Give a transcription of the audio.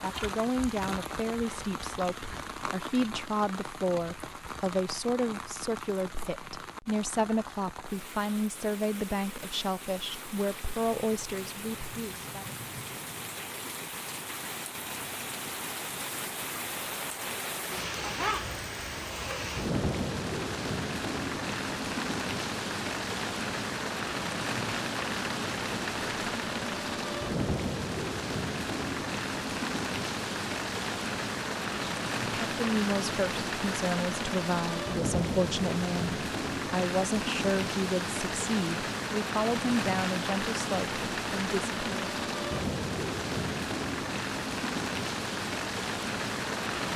After going down a fairly steep slope, our feet trod the floor of a sort of circular pit. Near 7 o'clock, we finally surveyed the bank of shellfish, where pearl oysters reproduce by the... Nemo's first concern was to revive this unfortunate man. I wasn't sure he would succeed. We followed him down a gentle slope and disappeared.